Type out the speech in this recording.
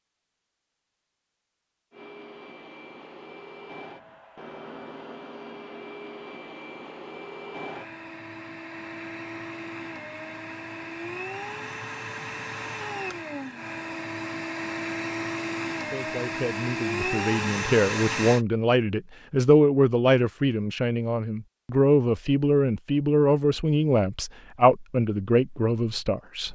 Whitehead moving with the radiant hair, which warmed and lighted it, as though it were the light of freedom shining on him. Grove of feebler and feebler over-swinging lamps, out under the great grove of stars.